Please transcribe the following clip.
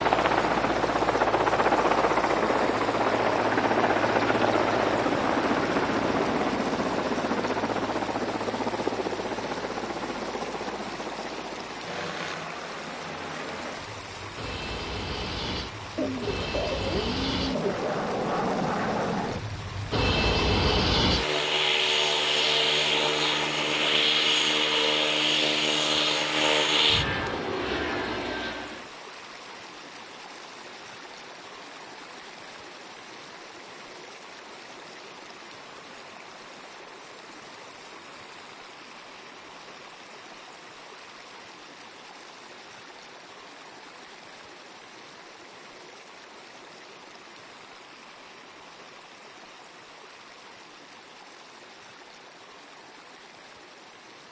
(no speech)